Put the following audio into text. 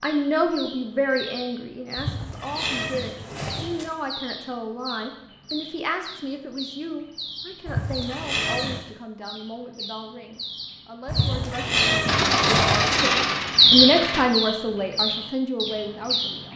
I know he will be very angry and ask us all who did it. You know I cannot tell a lie. And if he asks me if it was you, I cannot say no. Always to come down the moment the bell rings, unless you are directed to the and the next time you are so late, I shall send you away without your meal.